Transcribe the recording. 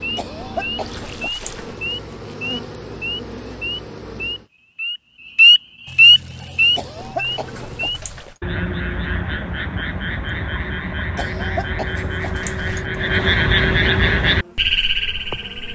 (no speech)